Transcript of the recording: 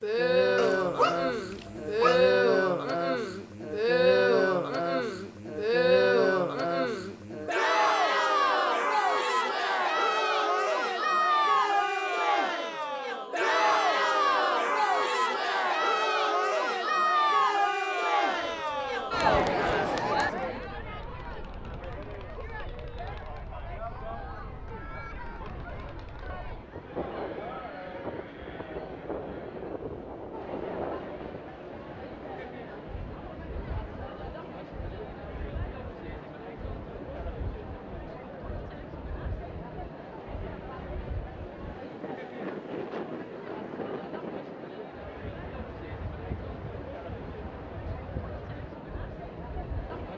Boo. Boo.